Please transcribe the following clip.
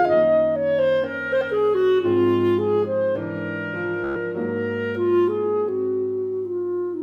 (no speech)